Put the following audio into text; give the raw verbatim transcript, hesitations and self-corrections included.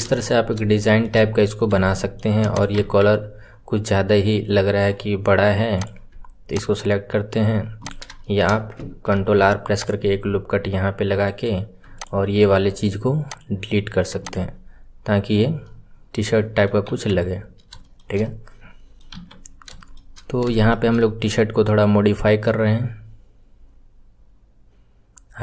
इस तरह से आप एक डिज़ाइन टाइप का इसको बना सकते हैं। और ये कॉलर कुछ ज़्यादा ही लग रहा है कि बड़ा है, तो इसको सेलेक्ट करते हैं या आप कंट्रोल आर प्रेस करके एक लूप कट यहाँ पे लगा के और ये वाले चीज़ को डिलीट कर सकते हैं ताकि ये टी शर्ट टाइप का कुछ लगे। ठीक है, तो यहाँ पे हम लोग टी शर्ट को थोड़ा मॉडिफाई कर रहे हैं।